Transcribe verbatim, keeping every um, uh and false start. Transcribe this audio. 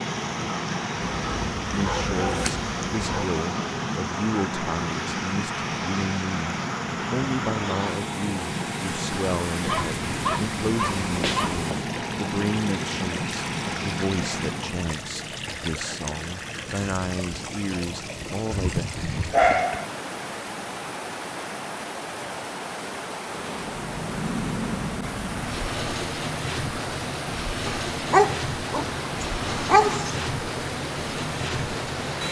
ensures display of viewer talent used willingly. Only by law of view do swell in the head, enclosing the soul, the brain that shakes, the voice that chants this song, thine eyes, ears, all thy beckon.